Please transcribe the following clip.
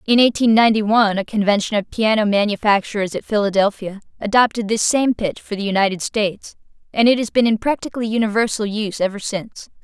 In 1891, a convention of piano manufacturers at Philadelphia adopted this same pitch for the United States, and it has been in practically universal use ever since.